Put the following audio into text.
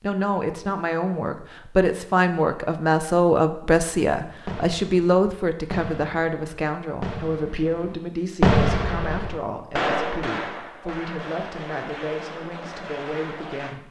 No, it's not my own work, but it's fine work of Massot of Brescia. I should be loath for it to cover the heart of a scoundrel. However, Piero de Medici was come after all, and was a pity, for we'd have left him neither legs nor wings to go away with again.